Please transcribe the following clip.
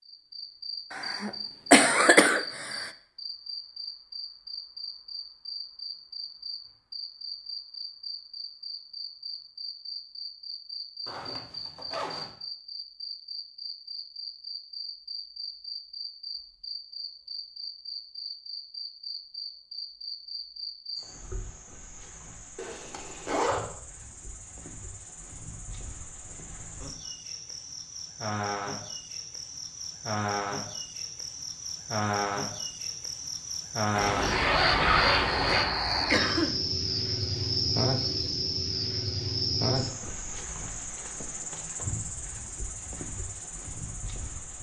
(no speech)